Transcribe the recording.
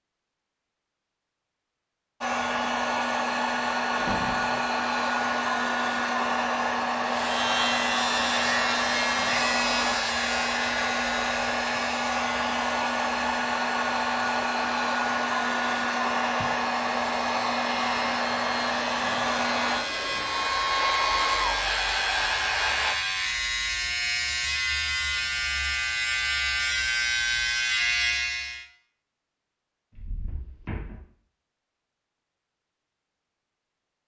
(no speech)